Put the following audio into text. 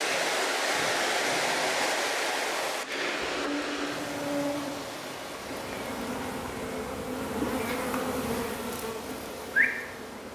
(no speech)